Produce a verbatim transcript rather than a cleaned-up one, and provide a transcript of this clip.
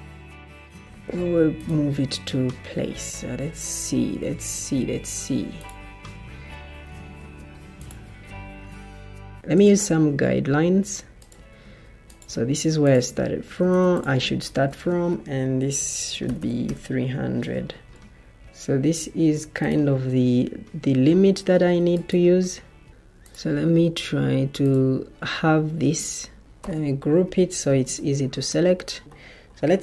we'll move it to place. Uh, let's see, let's see, let's see. Let me use some guidelines. So this is where I started from, I should start from, and this should be three hundred. So this is kind of the, the limit that I need to use. So let me try to have this, let me group it so it's easy to select. So let's